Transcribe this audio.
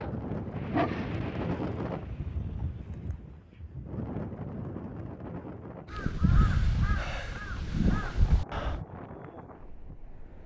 (no speech)